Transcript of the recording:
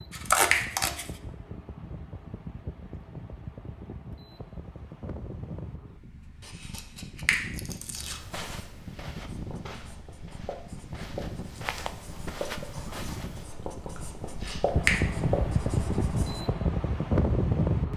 (no speech)